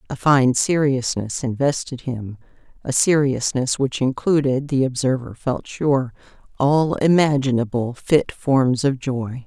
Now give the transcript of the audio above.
A fine seriousness invested him, a seriousness which included, the observer felt sure, all imaginable fit forms of joy.